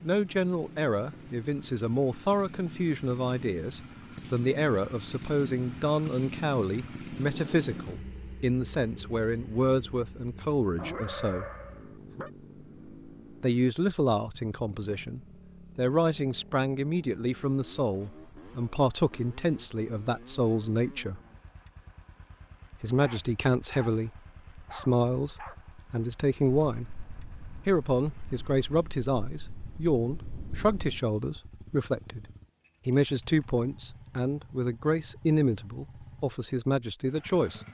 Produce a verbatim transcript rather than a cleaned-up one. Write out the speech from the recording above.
No general error evinces a more thorough confusion of ideas than the error of supposing Donne and Cowley metaphysical in the sense wherein Wordsworth and Coleridge are so. They used little art in composition. Their writing sprang immediately from the soul and partook intensely of that soul's nature. His Majesty cants heavily, smiles, and is taking wine. Hereupon his Grace rubbed his eyes, yawned, shrugged his shoulders, reflected. He measures two points, and, with a grace inimitable, offers his Majesty the choice.